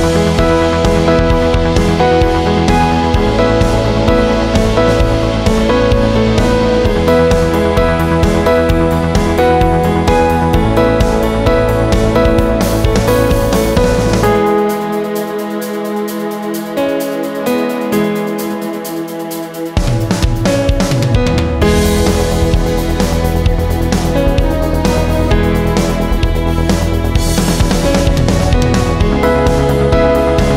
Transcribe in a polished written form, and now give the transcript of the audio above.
(no speech)